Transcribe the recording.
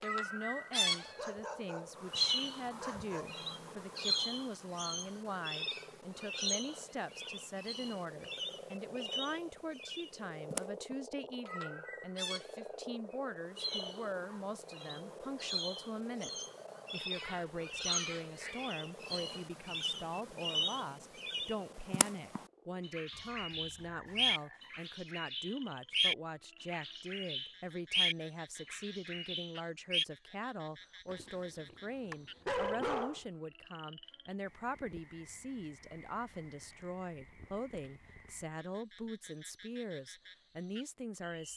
There was no end to the things which she had to do, for the kitchen was long and wide, and took many steps to set it in order. And it was drawing toward tea time of a Tuesday evening, and there were 15 boarders who were, most of them, punctual to a minute. If your car breaks down during a storm, or if you become stalled or lost, don't panic. One day Tom was not well and could not do much but watch Jack dig. Every time they have succeeded in getting large herds of cattle or stores of grain, a revolution would come and their property be seized and often destroyed. Clothing, saddle, boots, and spears, and these things are as